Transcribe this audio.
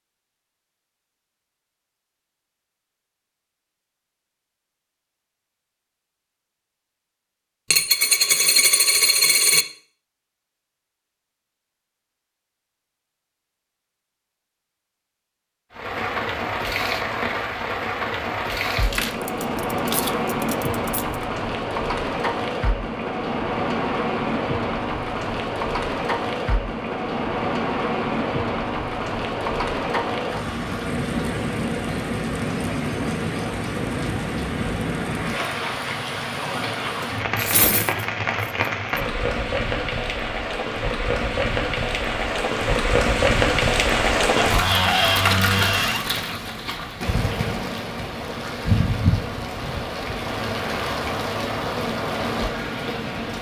(no speech)